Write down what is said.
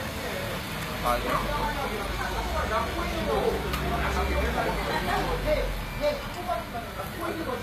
(no speech)